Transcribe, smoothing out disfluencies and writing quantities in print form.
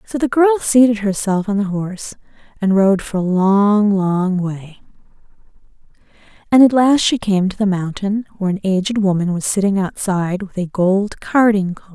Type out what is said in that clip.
So the girl seated herself on the horse and rode for a long, long way. And at last she came to the mountain where an aged woman was sitting outside with a gold carding